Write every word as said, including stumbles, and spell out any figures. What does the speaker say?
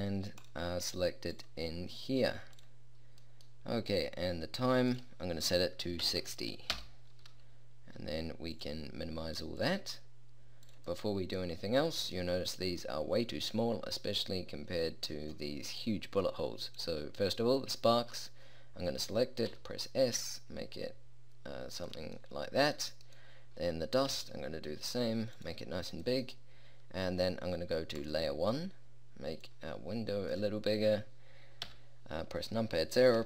and uh, select it in here. Okay, and the time I'm going to set it to sixty, and then we can minimize all that. Before we do anything else, you'll notice these are way too small, especially compared to these huge bullet holes. So first of all, the sparks, I'm going to select it, press S, make it uh, something like that. Then the dust, I'm going to do the same, make it nice and big, and then I'm going to go to layer one, make our window a little bigger, uh, press numpad zero,